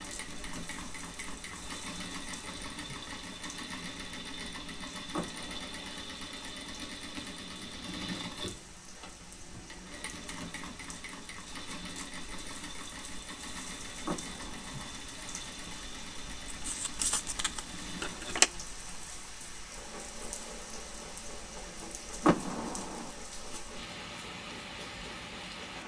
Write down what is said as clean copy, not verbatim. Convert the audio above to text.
(no speech)